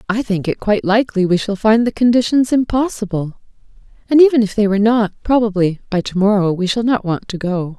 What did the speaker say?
I think it quite likely we shall find the conditions impossible. And even if they were not, probably by tomorrow we shall not want to go.